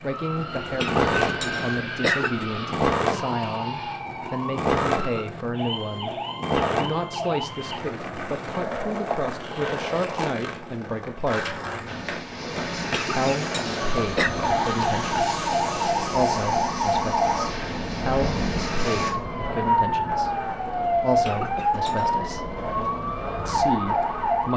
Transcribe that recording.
Breaking the hair will become a disobedient scion, then making him pay for a new one. Do not slice this cake, but cut through the crust with a sharp knife and break apart. Hal paid good intentions. Also, Miss Festus. Hal paid good intentions. Also, Miss Festus. C.